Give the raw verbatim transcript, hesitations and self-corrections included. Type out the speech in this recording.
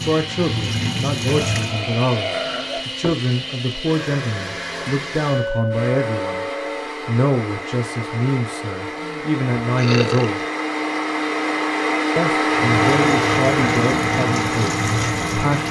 For our children, not your children, but ours, the children of the poor gentleman, looked down upon by everyone, know what justice means, sir, even at nine years old. Left in a very shoddy dark public place, packed